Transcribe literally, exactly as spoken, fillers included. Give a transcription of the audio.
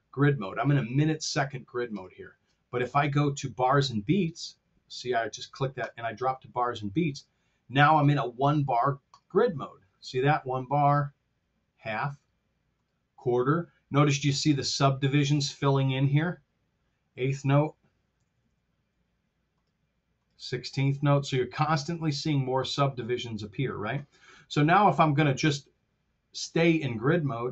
grid mode. I'm in a minute second grid mode here. But if I go to bars and beats, see, I just click that and I drop to bars and beats. Now I'm in a one bar grid mode. See that? One bar, half, quarter. Notice you see the subdivisions filling in here. Eighth note, sixteenth note. So you're constantly seeing more subdivisions appear, right? So now if I'm going to just stay in grid mode,